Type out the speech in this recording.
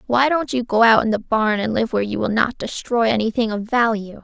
Why don't you go out in the barn and live where you will not destroy anything of value?